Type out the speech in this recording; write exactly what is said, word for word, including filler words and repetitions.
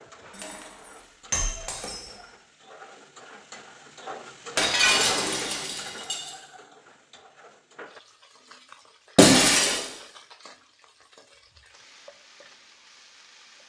(no speech)